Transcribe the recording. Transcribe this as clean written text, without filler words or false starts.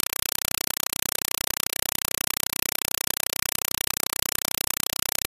(no speech)